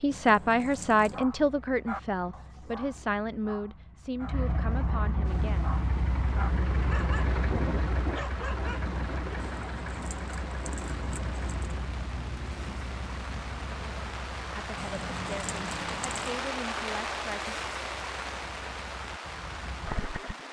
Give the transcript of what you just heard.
He sat by her side until the curtain fell, but his silent mood seemed to have come upon him again. At the head of the staircase, had faded into less brightness.